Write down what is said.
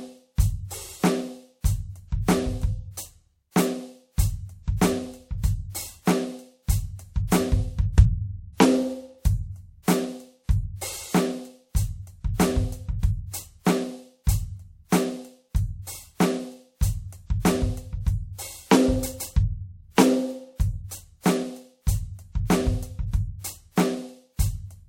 (no speech)